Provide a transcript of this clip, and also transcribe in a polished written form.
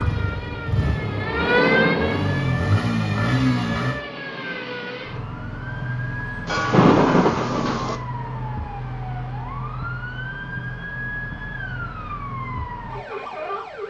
(no speech)